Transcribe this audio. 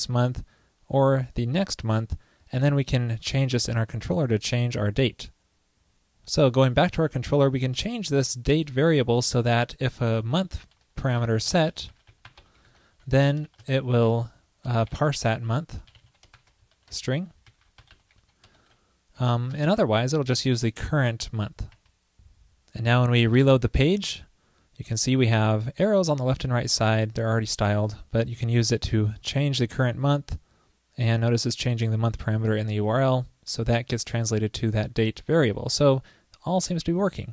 month or the next month, and then we can change this in our controller to change our date. So going back to our controller, we can change this date variable so that if a month parameter is set, then it will parse that month string, and otherwise it'll just use the current month. And now when we reload the page, you can see we have arrows on the left and right side. They're already styled, but you can use it to change the current month, and notice it's changing the month parameter in the URL, so that gets translated to that date variable. So all seems to be working.